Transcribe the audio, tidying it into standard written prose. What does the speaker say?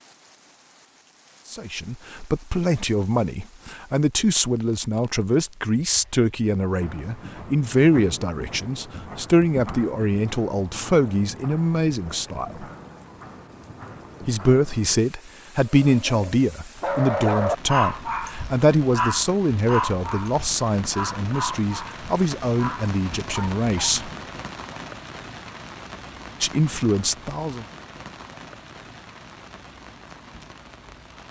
but plenty of money, and the two swindlers now traversed Greece, Turkey and Arabia in various directions, stirring up the Oriental old fogies in amazing style. His birth, he said, had been in Chaldea in the dawn of time, and that he was the sole inheritor of the lost sciences and mysteries of his own and the Egyptian race, which influenced thousands